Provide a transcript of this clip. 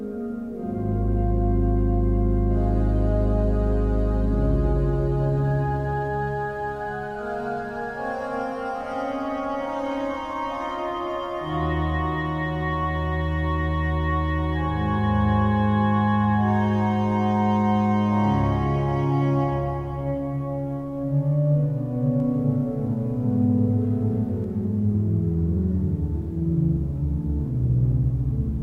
(no speech)